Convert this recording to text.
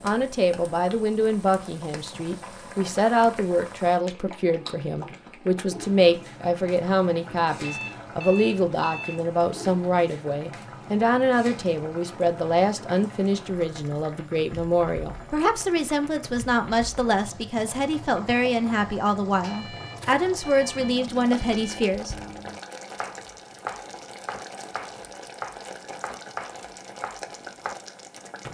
On a table by the window in Buckingham Street, we set out the work Traddles procured for him, which was to make, I forget how many copies, of a legal document about some right-of-way, and on another table we spread the last unfinished original of the great memorial. Perhaps the resemblance was not much the less because Hetty felt very unhappy all the while. Adam's words relieved one of Hetty's fears.